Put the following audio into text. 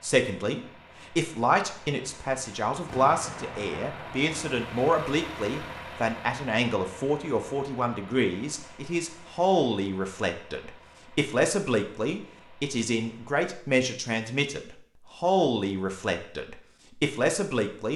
Secondly, if light in its passage out of glass into air be incident more obliquely than at an angle of 40 or 41 degrees, it is wholly reflected. If less obliquely, it is in great measure transmitted, wholly reflected. If less obliquely,